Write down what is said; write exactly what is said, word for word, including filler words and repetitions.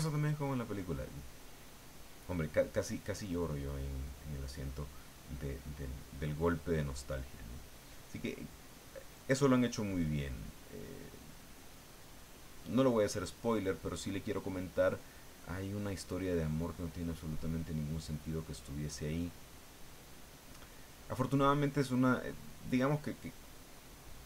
Eso también es como en la película. Hombre, ca casi, casi lloro yo en, en el asiento de, de, del golpe de nostalgia, ¿no? Así que eso lo han hecho muy bien. Eh, no lo voy a hacer spoiler, pero sí le quiero comentar. Hay una historia de amor que no tiene absolutamente ningún sentido que estuviese ahí. Afortunadamente es una, digamos que, que